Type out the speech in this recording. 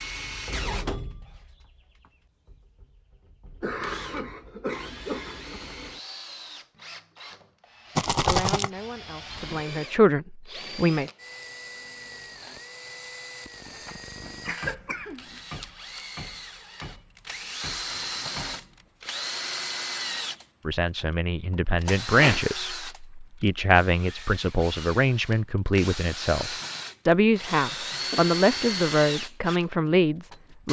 allowing no one else to blame her children. We may present so many independent branches, each having its principles of arrangement complete within itself. W's house, on the left of the road coming from Leeds,